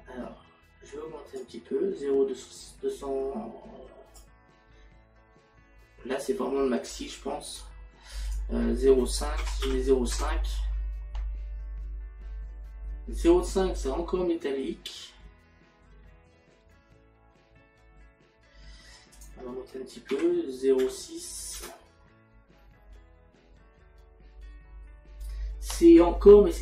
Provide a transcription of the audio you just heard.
Alors, je vais augmenter un petit peu, 0,200. Là, c'est vraiment le maxi, je pense. 0,5, si je mets 0,5. 0,5, c'est encore métallique. On va monter un petit peu, 0,6. C'est encore, mais